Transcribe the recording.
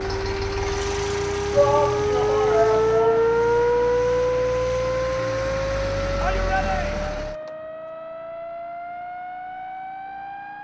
Are you ready?